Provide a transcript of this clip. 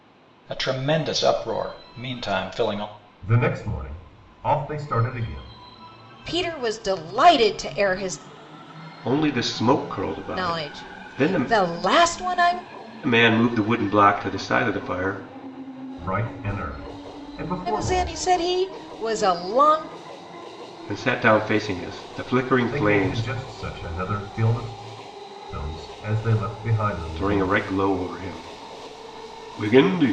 A tremendous uproar, meantime, filling all. The next morning, off they started again. Peter was delighted to air his... Only the smoke curled about knowledge. Then the last one The man moved the wooden block to the side of the fire. Bright and early. And before... he said he was a long... And sat down facing us, the flickering flames. Just such another field of stones as they left behind them. Throwing a red glow over him. Wiggin'.